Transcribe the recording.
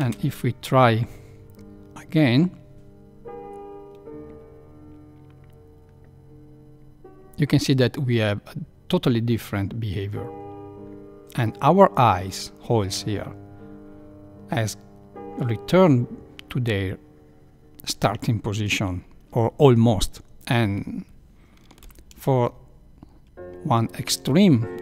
And if we try again, you can see that we have a totally different behavior. And our eyes holes here has returned to their starting position, or almost. And for one extreme